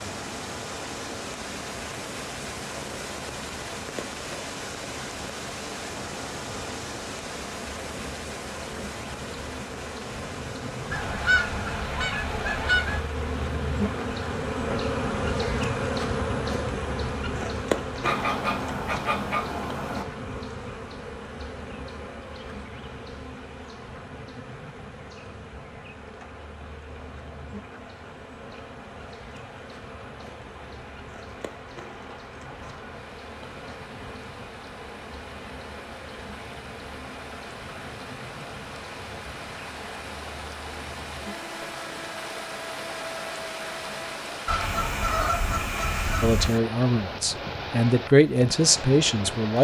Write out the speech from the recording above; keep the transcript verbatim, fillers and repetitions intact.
Military armaments, and that great anticipations were likely